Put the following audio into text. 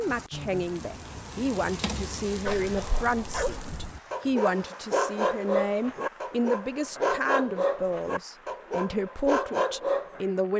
much hanging back. He wanted to see her in a front seat. He wanted to see her name in the biggest kind of bills, and her portrait in the